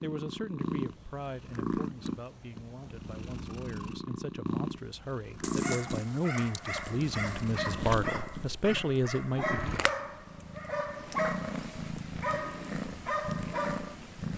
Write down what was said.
There was a certain degree of pride and importance about being wanted by one's lawyers in such a monstrous hurry that was by no means displeasing to Mrs. Bardell, especially as it might